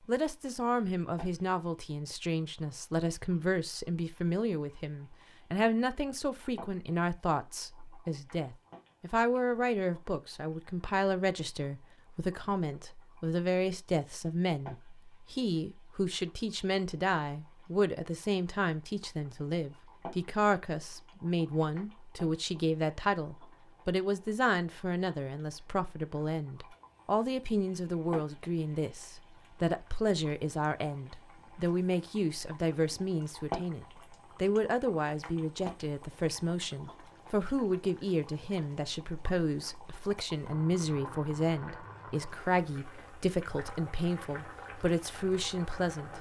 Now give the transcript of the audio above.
Let us disarm him of his novelty and strangeness. Let us converse and be familiar with him, and have nothing so frequent in our thoughts as death. If I were a writer of books, I would compile a register with a comment of the various deaths of men. He who should teach men to die would at the same time teach them to live. Dicarchus made one, to which he gave that title, but it was designed for another and less profitable end. All the opinions of the world agree in this, that pleasure is our end, though we make use of diverse means to attain it. They would otherwise be rejected at the first motion, for who would give ear to him that should propose affliction and misery for his end? Is craggy, difficult, and painful, but its fruition pleasant.